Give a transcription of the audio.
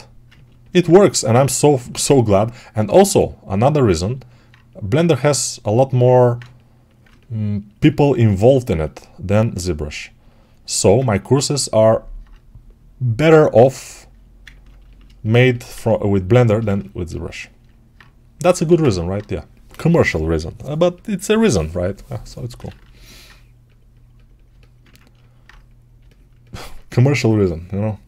It works, and I'm so glad. And also, another reason, Blender has a lot more people involved in it than ZBrush. So my courses are better off made with Blender than with ZBrush. That's a good reason, right? Yeah, commercial reason, but it's a reason, right? So it's cool. Commercial reason, you know.